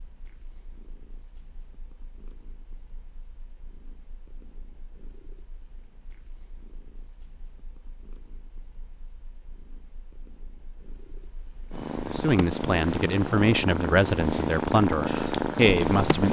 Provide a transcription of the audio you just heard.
Pursuing this plan to get information of the residents of their plunderer, Haig must have